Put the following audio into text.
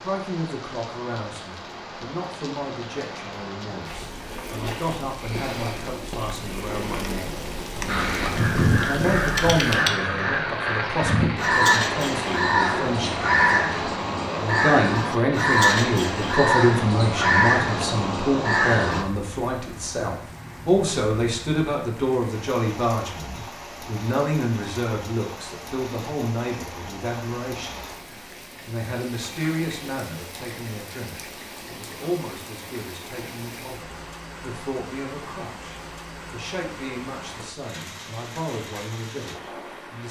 Striking of the clock aroused me, but not from my dejection or remorse, and I got up and had my coat fastened around my neck. I made the gong that day, but for the prospect of taking counsel with my friendship. And again, for anything I knew, the proffered information might have some important bearing on the flight itself. Also, they stood about the door of the Jolly Bargeman, with knowing and reserved looks that filled the whole neighbourhood with admiration. And they had a mysterious manner of taking their drink. It was almost as good as taking the coffee. The thought me of a crutch, the shape being much the same, and I borrowed one in the village.